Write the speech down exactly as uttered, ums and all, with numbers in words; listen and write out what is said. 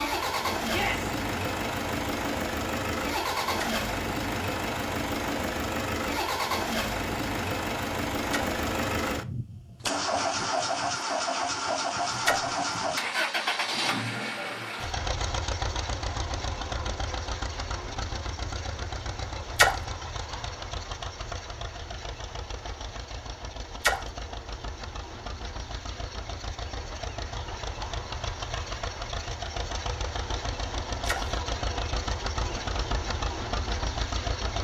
(no speech)